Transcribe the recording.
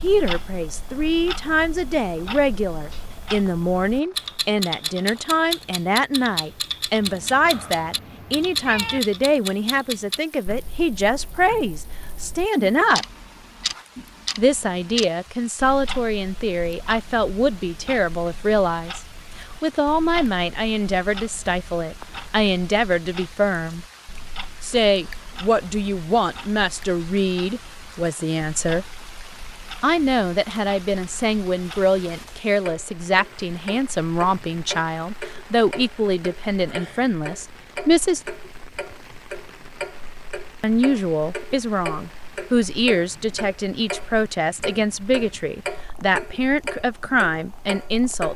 Peter prays 3 times a day regular, in the morning and at dinner time and at night. And besides that, any time through the day when he happens to think of it, he just prays, standing up. This idea, consolatory in theory, I felt would be terrible if realized. With all my might, I endeavored to stifle it. I endeavored to be firm. "Say, what do you want, Master Reed?" was the answer. I know that had I been a sanguine, brilliant, careless, exacting, handsome, romping child, though equally dependent and friendless, Mrs. Unusual is wrong, whose ears detect in each protest against bigotry, that parent of crime, and insult